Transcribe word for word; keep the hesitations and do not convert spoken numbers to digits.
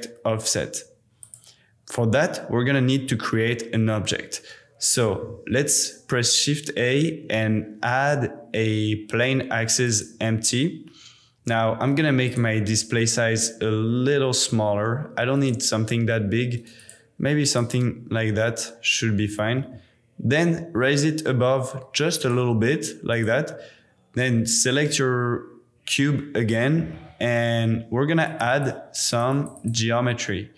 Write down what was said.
offset. For that, we're going to need to create an object. So let's press Shift A and add a plane axis empty. Now I'm going to make my display size a little smaller. I don't need something that big. Maybe something like that should be fine. Then raise it above just a little bit like that. Then select your cube again, and we're going to add some geometry.